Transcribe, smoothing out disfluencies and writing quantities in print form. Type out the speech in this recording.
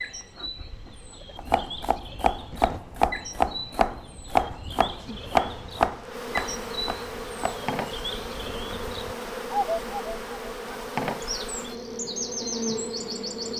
(no speech)